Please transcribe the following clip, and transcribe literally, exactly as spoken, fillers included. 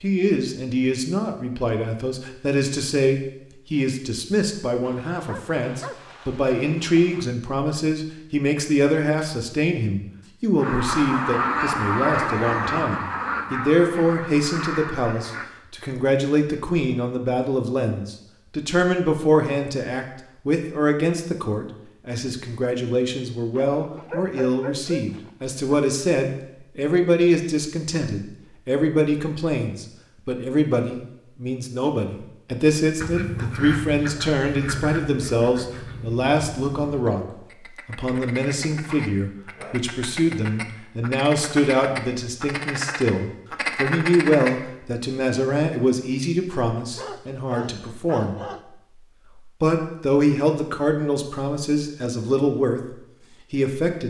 He is, and he is not, replied Athos. That is to say, he is dismissed by one half of France, but by intrigues and promises he makes the other half sustain him. You will perceive that this may last a long time. He therefore hastened to the palace to congratulate the queen on the battle of Lens, determined beforehand to act with or against the court, as his congratulations were well or ill received. As to what is said, everybody is discontented, everybody complains, but everybody means nobody. At this instant, the three friends turned, in spite of themselves, a last look on the rock, upon the menacing figure which pursued them, and now stood out with a distinctness still, for he knew well that to Mazarin it was easy to promise and hard to perform. But, though he held the cardinal's promises as of little worth, he affected